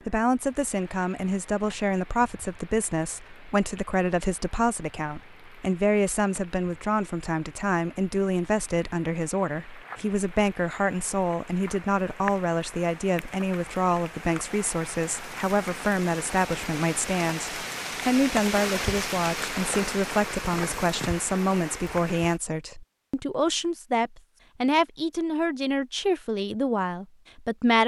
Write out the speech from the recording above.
The balance of this income and his double share in the profits of the business went to the credit of his deposit account, and various sums have been withdrawn from time to time and duly invested under his order. He was a banker heart and soul, and he did not at all relish the idea of any withdrawal of the bank's resources, however firm that establishment might stand. Henry Dunbar looked at his watch and seemed to reflect upon this question some moments before he answered. To ocean's depth, and have eaten her dinner cheerfully the while. But madam,